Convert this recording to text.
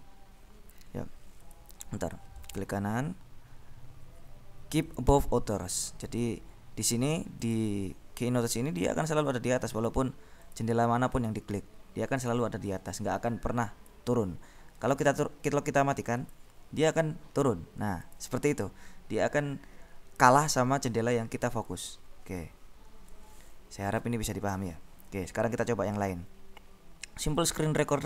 Ya, bentar, klik kanan, keep above others. Jadi di sini di keynote ini dia akan selalu ada di atas, walaupun jendela manapun yang diklik, dia akan selalu ada di atas, nggak akan pernah turun. Kalau kita matikan, dia akan turun. Nah, seperti itu. Dia akan kalah sama jendela yang kita fokus. Oke. Saya harap ini bisa dipahami ya. Oke, sekarang kita coba yang lain. Simple screen recorder